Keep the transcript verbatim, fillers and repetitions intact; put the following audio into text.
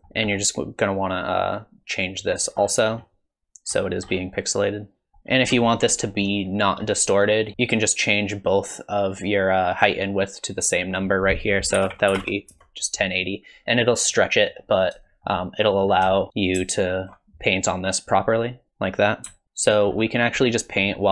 And you're just going to want to uh, change this also, so it is being pixelated. And if you want this to be not distorted, you can just change both of your uh, height and width to the same number right here. So that would be just ten eighty, and it'll stretch it, but um, it'll allow you to paint on this properly like that. So we can actually just paint while